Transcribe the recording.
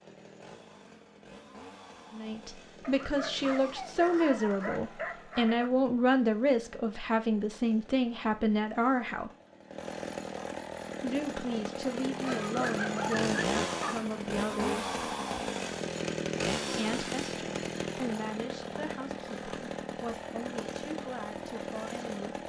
night because she looked so miserable, and I won't run the risk of having the same thing happen at our house. Do please to leave me alone and go and ask some of the others. Aunt Esther, who managed the housekeeping, was only too glad to fall in with